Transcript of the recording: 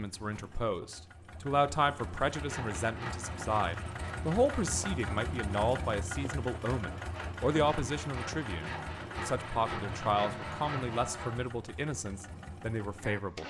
were interposed, to allow time for prejudice and resentment to subside. The whole proceeding might be annulled by a seasonable omen, or the opposition of the tribune. Such popular trials were commonly less formidable to innocence than they were favorable